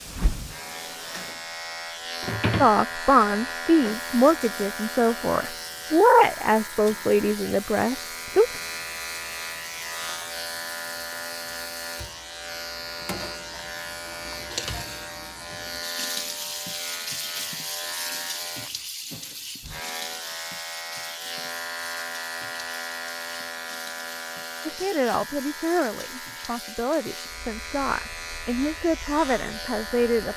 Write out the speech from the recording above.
stock, bonds, deeds, mortgages, and so forth. What? Asked both ladies in the press. Look at it all pretty thoroughly. Possibilities, some stocks, and his good providence has laid it